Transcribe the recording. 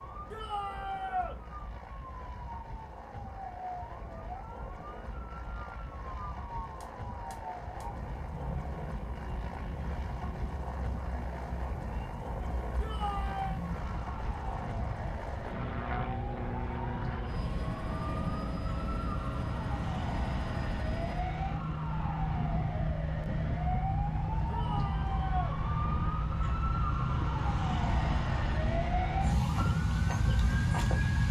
(no speech)